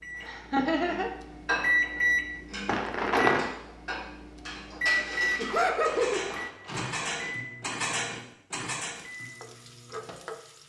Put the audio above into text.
(no speech)